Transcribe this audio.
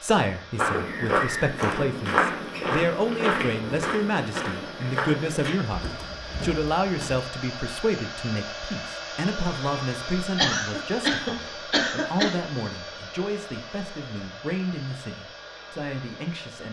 "Sire," he said, with respectful playfulness, "they are only afraid lest your majesty, in the goodness of your heart, should allow yourself to be persuaded to make peace." Anna Pavlovna's presentiment was justified, and all that morning a joyously festive mood reigned in the city. Society, anxious and